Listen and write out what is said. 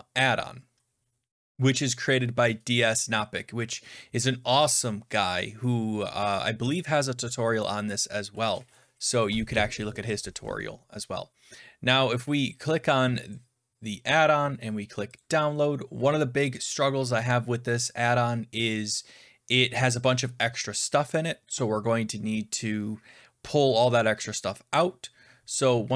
add-on, which is created by DS Nopic, which is an awesome guy who I believe has a tutorial on this as well. So you could actually look at his tutorial as well. Now, if we click on the add-on and we click download, one of the big struggles I have with this add-on is it has a bunch of extra stuff in it. So we're going to need to pull all that extra stuff out. So